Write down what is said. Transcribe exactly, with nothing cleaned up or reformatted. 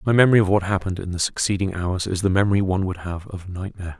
My memory of what happened in the succeeding hours is the memory one would have of a nightmare.